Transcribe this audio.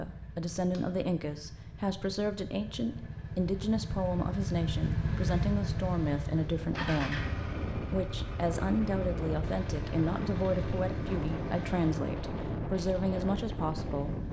a descendant of the Incas, has preserved an ancient indigenous poem of his nation, presenting the storm myth in a different form, which, as undoubtedly authentic and not devoid of poetic beauty, I translate, preserving as much as possible